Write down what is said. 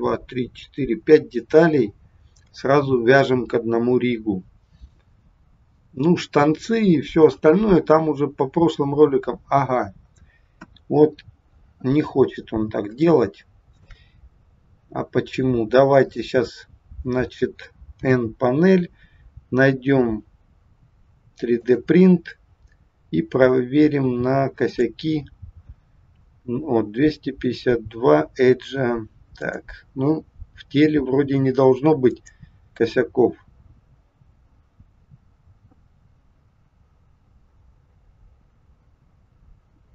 2, 3, 4, 5 деталей сразу вяжем к одному ригу. Ну, штанцы и все остальное там уже по прошлым роликам. Ага, вот не хочет он так делать. А почему? Давайте сейчас, значит, N-панель, найдем 3D Print и проверим на косяки. Вот, 252 Edge. Так, ну, в теле вроде не должно быть косяков.